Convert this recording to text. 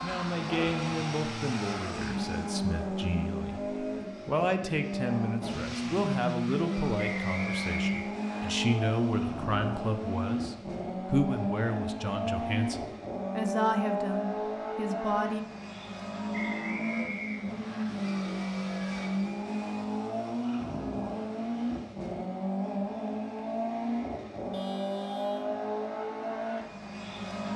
Now my gay nimble thimble wizard, said Smith genially. While I take 10 minutes rest, we'll have a little polite conversation. Did she know where the crime club was? Who and where was John Johansson? As I have done, his body.